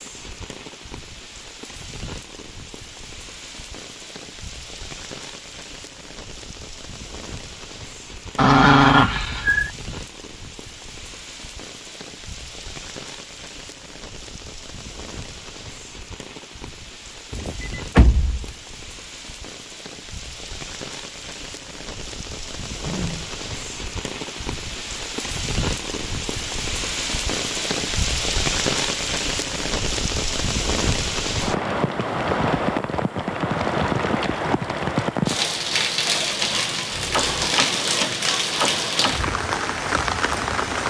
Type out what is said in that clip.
(no speech)